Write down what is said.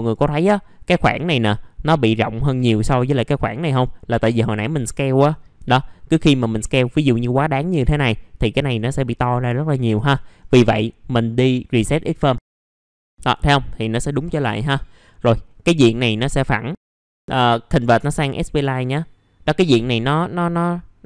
Mọi người có thấy á, cái khoảng này nè nó bị rộng hơn nhiều so với lại cái khoảng này không? Là tại vì hồi nãy mình scale á. Đó, cứ khi mà mình scale ví dụ như quá đáng như thế này thì cái này nó sẽ bị to ra rất là nhiều ha. Vì vậy mình đi reset iframe. Đó, thấy không? Thì nó sẽ đúng trở lại ha. Rồi, cái diện này nó sẽ phẳng. Convert nó sang SPLine nhé. Đó, cái diện này nó